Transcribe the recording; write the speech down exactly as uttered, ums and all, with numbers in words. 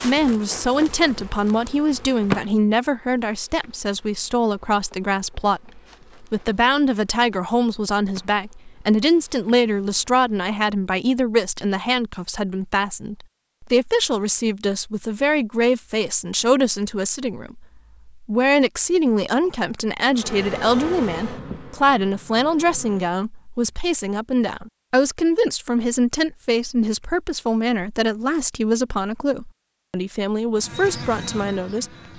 Man was so intent upon what he was doing that he never heard our steps as we stole across the grass plot. With the bound of a tiger, Holmes was on his back, and an instant later Lestrade and I had him by either wrist and the handcuffs had been fastened. The official received us with a very grave face and showed us into a sitting room, where an exceedingly unkempt and agitated elderly man, clad in a flannel dressing gown, was pacing up and down. I was convinced from his intent face and his purposeful manner that at last he was upon a clue. The family was first brought to my notice